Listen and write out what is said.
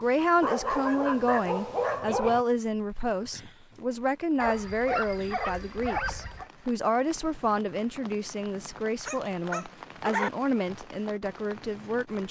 Greyhound is comely going, as well as in repose, was recognized very early by the Greeks, whose artists were fond of introducing this graceful animal as an ornament in their decorative workmanship.